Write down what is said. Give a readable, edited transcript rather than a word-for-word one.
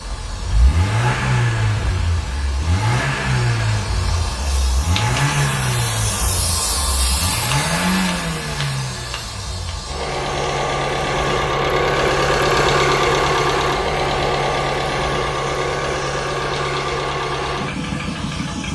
(no speech)